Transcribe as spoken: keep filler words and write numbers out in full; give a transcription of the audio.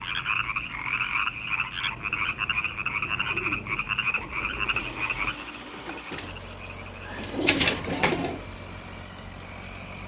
(no speech)